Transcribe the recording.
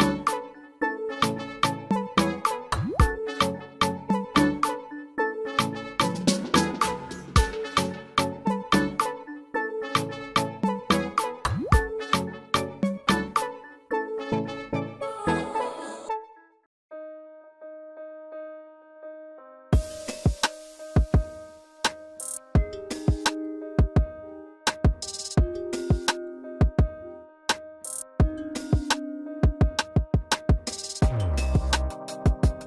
(no speech)